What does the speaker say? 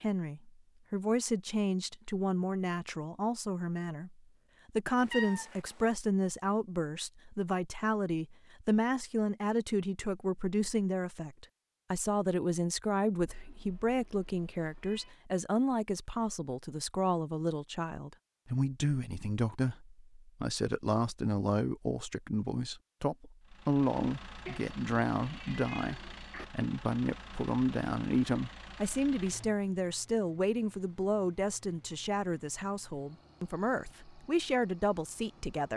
Henry. Her voice had changed to one more natural, also her manner. The confidence expressed in this outburst, the vitality, the masculine attitude he took were producing their effect. I saw that it was inscribed with Hebraic-looking characters as unlike as possible to the scrawl of a little child. "Can we do anything, Doctor?" I said at last in a low, awe-stricken voice. "Top along, get drown, die, and Bunyip put 'em down and eat 'em." I seemed to be staring there still, waiting for the blow destined to shatter this household from Earth. We shared a double seat together.